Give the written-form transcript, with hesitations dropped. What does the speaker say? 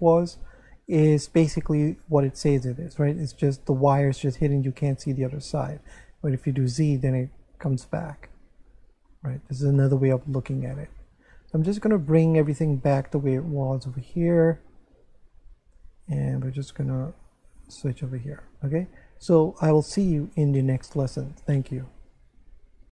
was is basically what it says it is, right? It's just the wire's just hidden, you can't see the other side. But if you do Z, then it comes back, right? This is another way of looking at it. So I'm just going to bring everything back the way it was over here, and we're just going to switch over here. Okay, so I will see you in the next lesson. Thank you.